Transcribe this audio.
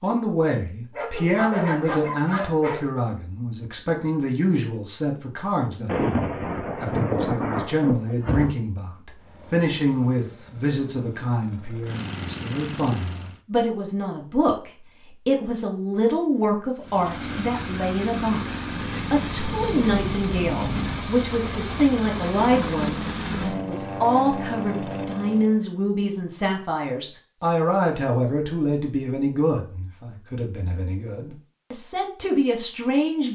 On the way Pierre remembered that Anatole Kurágin was expecting the usual set for cards that morning, after which there was generally a drinking bout, finishing with visits of a kind Pierre was very fond of. But it was not a book. It was a little work of art that lay in a box, a toy nightingale, which was to sing like a live one, and it was all covered with diamonds, rubies, and sapphires. I arrived, however, too late to be of any good, if I could have been of any good. Said to be a strange